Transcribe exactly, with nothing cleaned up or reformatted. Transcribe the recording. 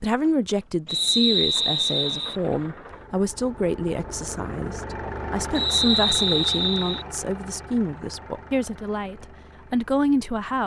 But having rejected the serious essay as a form, I was still greatly exercised. I spent some vacillating months over the scheme of this book. Here's a delight. And going into a house